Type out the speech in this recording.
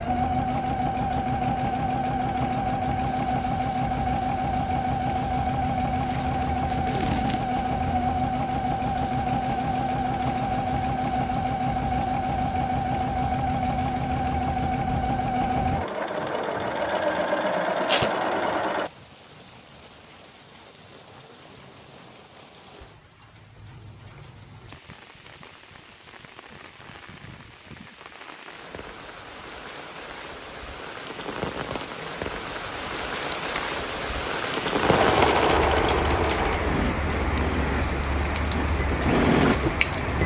(no speech)